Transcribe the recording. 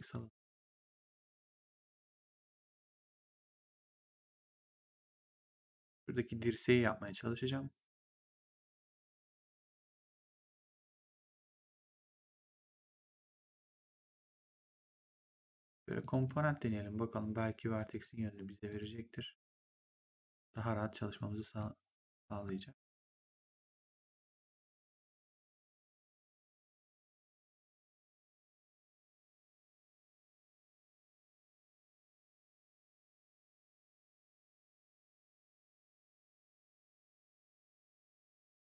Excellent. Şuradaki dirseği yapmaya çalışacağım. Böyle komponent deneyelim. Bakalım belki vertex'in yönünü bize verecektir. Daha rahat çalışmamızı sağlayacak.